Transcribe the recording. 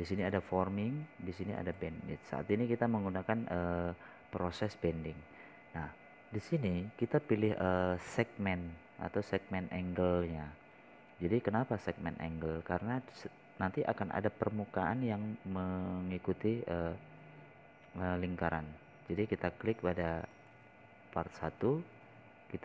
Di sini ada forming, di sini ada bending. Saat ini kita menggunakan proses bending. Nah, di sini kita pilih segmen atau segmen angle-nya. Jadi kenapa segmen angle? Karena nanti akan ada permukaan yang mengikuti lingkaran. Jadi kita klik pada part 1, kita